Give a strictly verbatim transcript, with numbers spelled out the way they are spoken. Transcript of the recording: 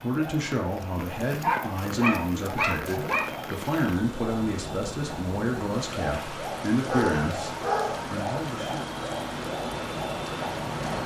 In order to show how the head, eyes, and lungs are protected, the firemen put on the asbestos and wire gauze cap and appearance and hold the